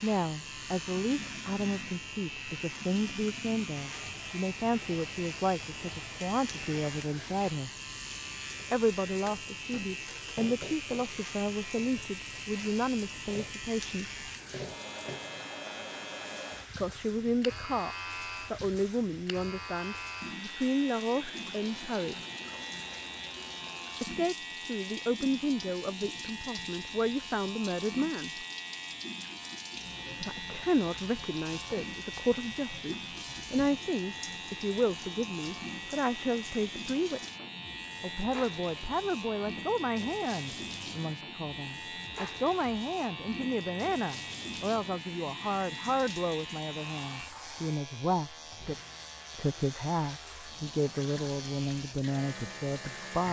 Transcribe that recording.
Now, as the least atom of conceit is a thing to be ashamed of, you may fancy what she was like with such a quantity of it inside her. Everybody laughed as she did, and the chief philosopher was saluted with unanimous felicitation. 'Cause she was in the car, the only woman, you understand, between La Roche and Paris. Escaped through the open window of the compartment where you found the murdered man. But I cannot recognize this as a court of justice, and I think, if you will forgive me, that I shall take 3 witnesses. "Oh, peddler boy, let go my hand," the monkey called out. "Let go my hand and give me a banana, or else I'll give you a hard blow with my other hand." He in his wrath took his hat and gave the little old woman the banana to throw at the bottom.